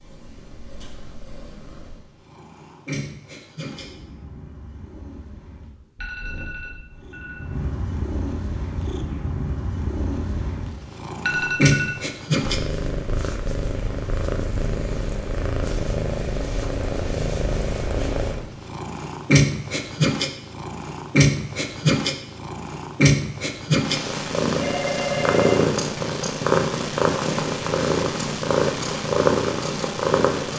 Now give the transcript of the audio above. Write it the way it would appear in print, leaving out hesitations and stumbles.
(no speech)